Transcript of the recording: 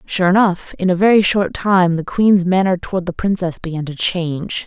Sure enough, in a very short time, the queen's manner toward the princess began to change.